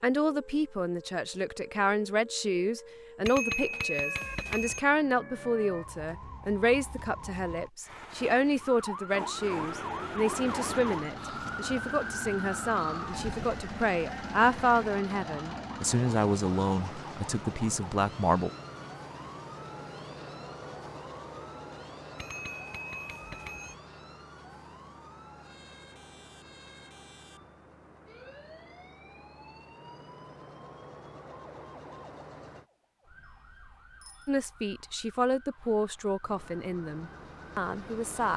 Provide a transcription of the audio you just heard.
And all the people in the church looked at Karen's red shoes and all the pictures, and as Karen knelt before the altar and raised the cup to her lips, she only thought of the red shoes, and they seemed to swim in it, and she forgot to sing her psalm, and she forgot to pray, "Our Father in heaven." As soon as I was alone, I took the piece of black marble. With feet, she followed the poor straw coffin in them. Man who was sad.